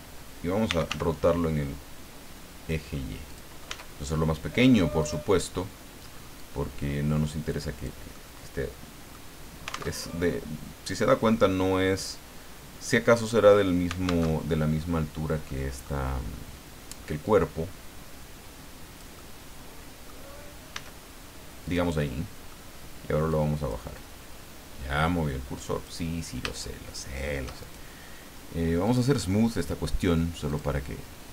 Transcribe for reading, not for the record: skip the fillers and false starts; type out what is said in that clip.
y vamos a rotarlo en el eje Y. Hacerlo más pequeño, por supuesto, porque no nos interesa que esté si se da cuenta, no es, si acaso será de la misma altura que el cuerpo, digamos ahí, y ahora lo vamos a bajar. Ya moví el cursor, sí, lo sé. Vamos a hacer smooth esta cuestión, solo para que